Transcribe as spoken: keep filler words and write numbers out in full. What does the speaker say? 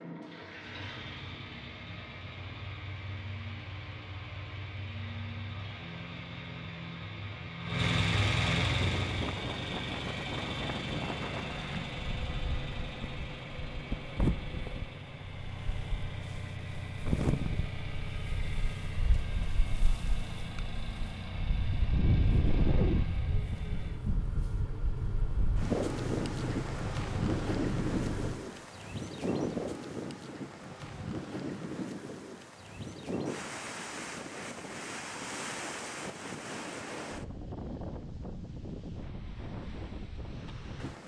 (no speech)